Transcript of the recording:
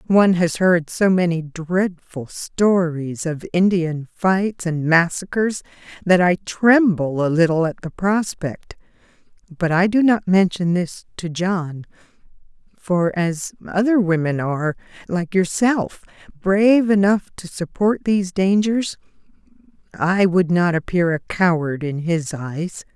One has heard so many dreadful stories of Indian fights and massacres that I tremble a little at the prospect. But I do not mention this to John, for as other women are, like yourself, brave enough to support these dangers, I would not appear a coward in his eyes.